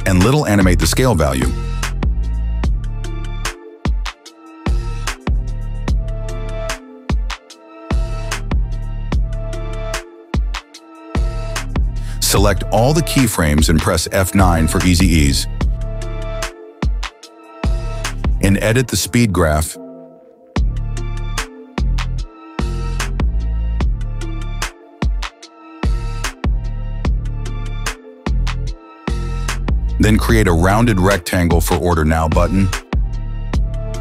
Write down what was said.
and little animate the scale value. Select all the keyframes and press F9 for easy ease. And edit the speed graph. Then create a rounded rectangle for Order Now button.